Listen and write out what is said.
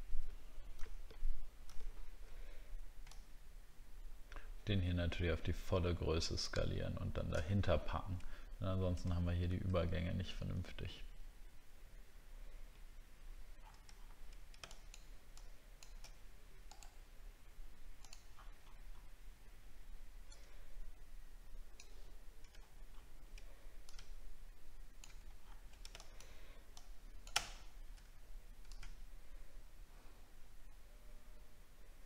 Den hier natürlich auf die volle Größe skalieren und dann dahinter packen. Und ansonsten haben wir hier die Übergänge nicht vernünftig.